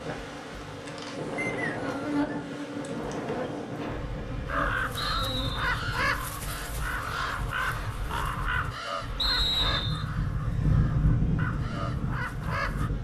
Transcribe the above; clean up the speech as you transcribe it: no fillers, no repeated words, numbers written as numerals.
(no speech)